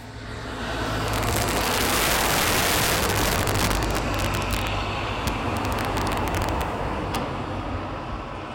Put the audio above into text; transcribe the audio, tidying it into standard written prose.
(no speech)